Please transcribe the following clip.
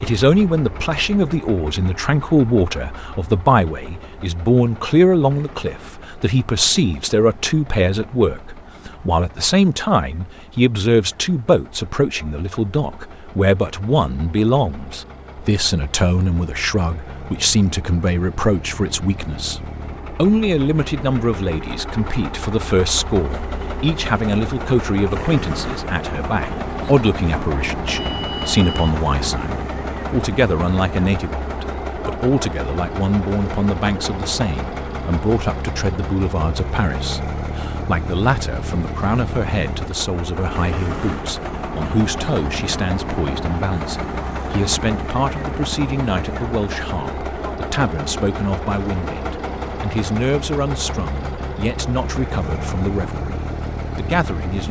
It is only when the plashing of the oars in the tranquil water of the byway is borne clear along the cliff that he perceives there are 2 pairs at work, while at the same time he observes 2 boats approaching the little dock, where but one belongs. This in a tone and with a shrug which seemed to convey reproach for its weakness. Only a limited number of ladies compete for the first score, each having a little coterie of acquaintances at her back. Odd-looking apparition she, seen upon the Wyeside, altogether unlike a native of it, but altogether like one born upon the banks of the Seine and brought up to tread the boulevards of Paris, like the latter from the crown of her head to the soles of her high-heeled boots, on whose toes she stands poised and balancing. He has spent part of the preceding night at the Welsh Harp, the tavern spoken of by Wingate, and his nerves are unstrung, yet not recovered from the revelry. The gathering is